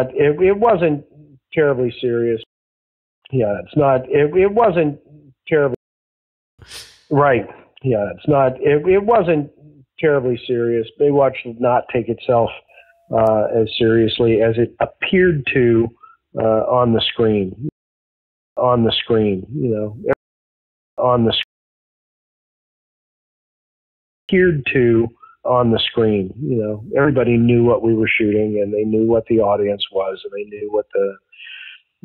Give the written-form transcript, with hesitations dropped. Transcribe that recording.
It wasn't terribly serious. Yeah, it's not. It wasn't terribly. Right. Yeah, it's not. It wasn't terribly serious. Baywatch did not take itself as seriously as it appeared to on the screen. On the screen, you know, on the appeared to on the screen. You know, everybody knew what we were shooting, and they knew what the audience was, and they knew what the